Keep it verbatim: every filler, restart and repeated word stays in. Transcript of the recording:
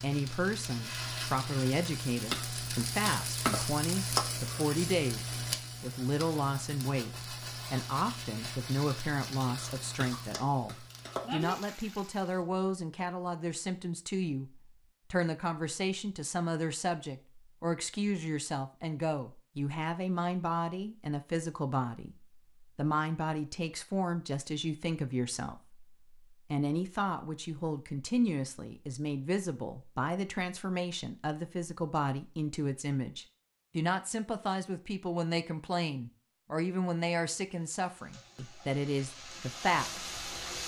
Any person, properly educated, can fast from twenty to forty days with little loss in weight, and often with no apparent loss of strength at all. Do not let people tell their woes and catalog their symptoms to you. Turn the conversation to some other subject, or excuse yourself and go. You have a mind-body and a physical body. The mind-body takes form just as you think of yourself, and any thought which you hold continuously is made visible by the transformation of the physical body into its image. Do not sympathize with people when they complain, or even when they are sick and suffering, that it is the fact